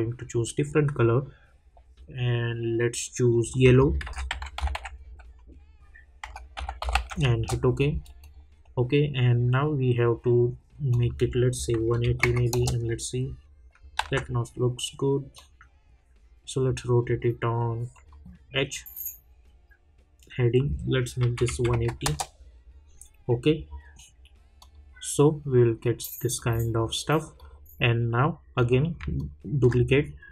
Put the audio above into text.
going to choose different color, and let's choose yellow and hit OK. And now we have to make it, let's say 180 maybe, and let's see, that now looks good. So let's rotate it on H heading, let's make this 180. Okay, so we will get this kind of stuff. And now again duplicate